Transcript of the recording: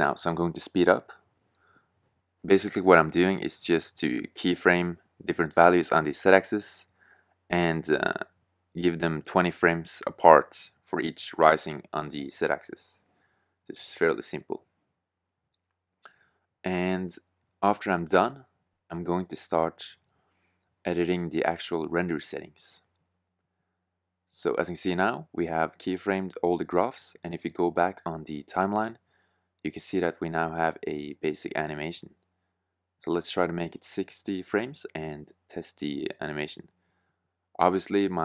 Now, so I'm going to speed up. Basically what I'm doing is just to keyframe different values on the z-axis and give them 20 frames apart for each rising on the z-axis. This is fairly simple. And after I'm done, I'm going to start editing the actual render settings. So as you can see now, we have keyframed all the graphs, and if you go back on the timeline, you can see that we now have a basic animation. So let's try to make it 60 frames and test the animation. Obviously my